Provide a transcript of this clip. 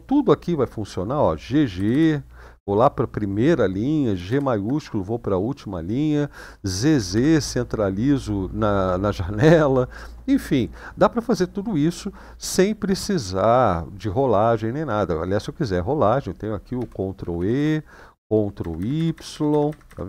tudo aqui vai funcionar, ó, GG, vou lá para a primeira linha, G maiúsculo, vou para a última linha, ZZ, centralizo na janela, enfim, dá para fazer tudo isso sem precisar de rolagem nem nada. Aliás, se eu quiser rolagem, eu tenho aqui o Ctrl E, Ctrl Y, tá